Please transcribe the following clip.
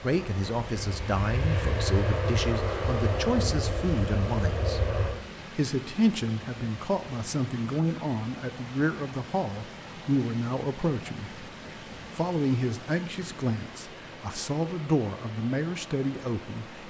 Craik and his officers dined from silver dishes on the choicest food and wines. His attention had been caught by something going on at the rear of the hall we were now approaching. Following his anxious glance, I saw the door of the mayor's study open